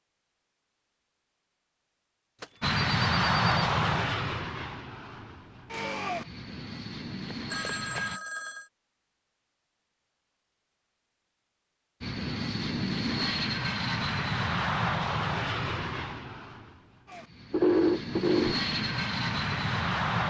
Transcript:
(no speech)